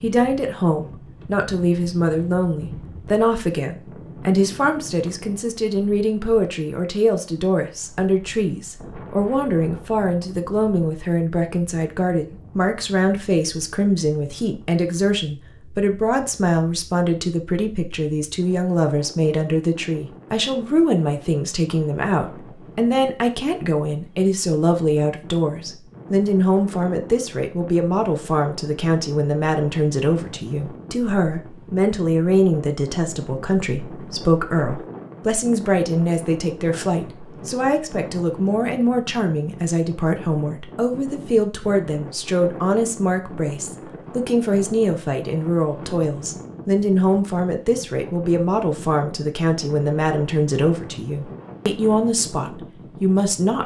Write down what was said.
He dined at home, not to leave his mother lonely, then off again, and his farm studies consisted in reading poetry or tales to Doris under trees, or wandering far into the gloaming with her in Brackenside Garden. Mark's round face was crimson with heat and exertion, but a broad smile responded to the pretty picture these two young lovers made under the tree. "I shall ruin my things taking them out, and then I can't go in, it is so lovely out of doors. Lindenholm Farm at this rate will be a model farm to the county when the madam turns it over to you." To her, mentally arraigning the detestable country, spoke Earl. "Blessings brighten as they take their flight, so I expect to look more and more charming as I depart homeward." Over the field toward them strode honest Mark Brace, looking for his neophyte in rural toils. "Lindenholm Farm at this rate will be a model farm to the county when the madam turns it over to you." "Hit you on the spot. You must not